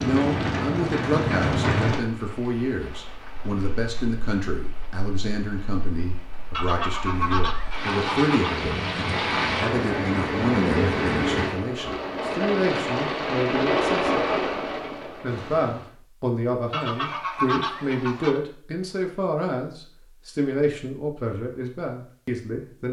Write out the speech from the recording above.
No, I'm with the Drug House and have been for 4 years. One of the best in the country, Alexander & Company of Rochester, New York. There were 30 of them. Evidently not one of them had been in circulation. Stimulation may be excessive, and that, on the other hand, grief may be good insofar as stimulation or pleasure is bad. Easily, the